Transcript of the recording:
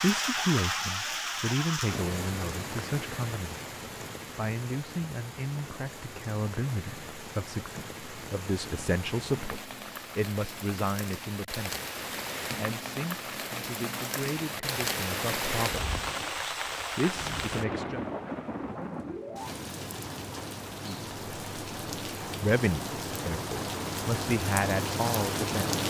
These situations would even take away the motive for such combinations by inducing an impracticability of success of this essential support. It must resign its independence and sink into the degraded condition of poverty. This is an extreme. Revenue, therefore, must be had at all events.